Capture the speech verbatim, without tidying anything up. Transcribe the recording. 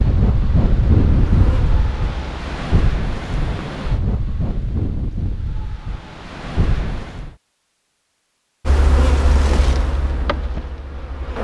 (no speech)